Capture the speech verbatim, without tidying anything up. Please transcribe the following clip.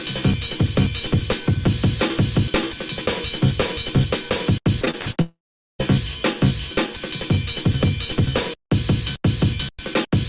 (no speech)